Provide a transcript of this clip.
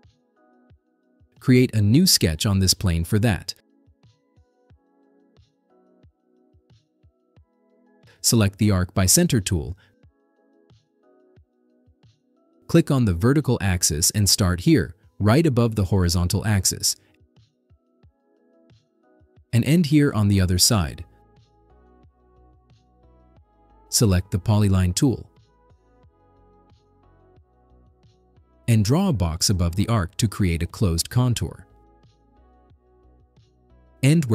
Create a new sketch on this plane for that. Select the Arc by Center tool. Click on the vertical axis and start here, right above the horizontal axis, and end here on the other side. Select the Polyline tool and draw a box above the arc to create a closed contour. End